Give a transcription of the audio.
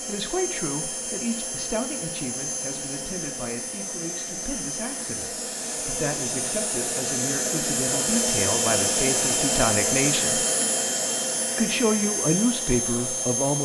It is quite true that each astounding achievement has been attended by an equally stupendous accident, but that is accepted as a mere incidental detail by the faithful Teutonic nation. I could show you a newspaper of almost